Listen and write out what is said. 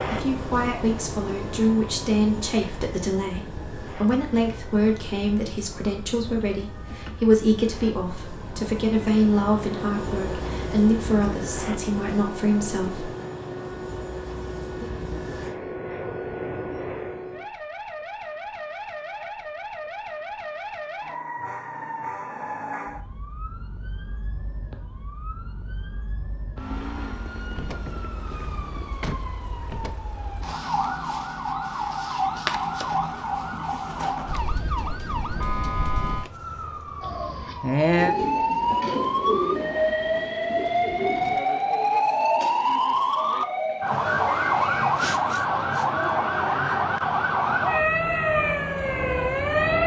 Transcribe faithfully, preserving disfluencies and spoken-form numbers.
A few quiet weeks followed, during which Dan chafed at the delay, and when at length word came that his credentials were ready, he was eager to be off, to forget a vain love in hard work, and live for others, since he might not for himself. Yeah.